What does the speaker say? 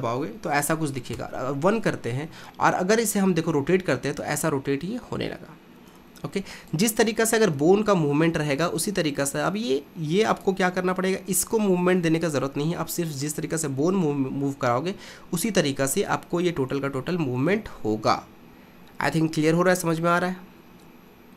दबाओगे तो ऐसा कुछ दिखेगा। 1 करते हैं और अगर इसे हम देखो रोटेट करते हैं तो ऐसा रोटेट ये होने लगा। ओके, जिस तरीक़ा से अगर बोन का मूवमेंट रहेगा उसी तरीक़ा से अब ये आपको क्या करना पड़ेगा, इसको मूवमेंट देने का ज़रूरत नहीं है। आप सिर्फ जिस तरीक़ा से बोन मूव कराओगे उसी तरीक़ा से आपको ये टोटल का टोटल मूवमेंट होगा। आई थिंक क्लियर हो रहा है, समझ में आ रहा है।